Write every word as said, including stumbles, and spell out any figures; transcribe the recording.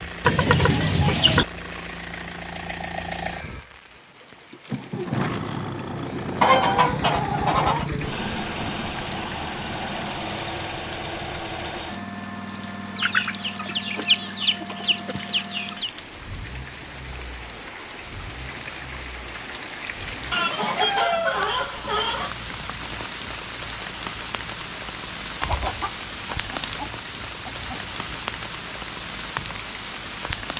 (no speech)